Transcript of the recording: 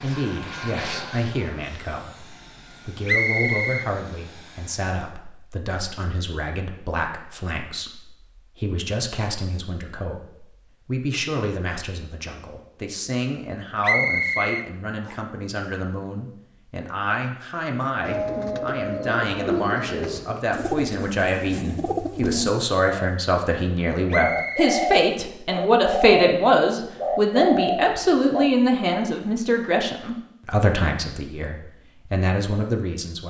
Indeed, yes, I hear, Manco." Bagheera rolled over hurriedly and sat up, the dust on his ragged black flanks. He was just casting his winter coat. "We be surely the masters of the Jungle. They sing and howl and fight and run in companies under the moon. And I am dying in the marshes of that poison which I have eaten." He was so sorry for himself that he nearly wept. His fate, and what a fate it was, would then be absolutely in the hands of Mr. Gresham. Other times of the year, and that is one of the reasons why